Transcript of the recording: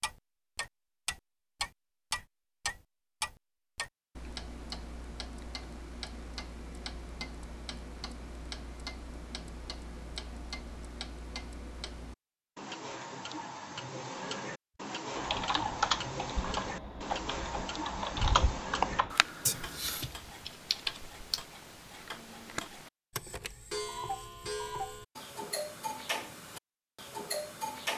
(no speech)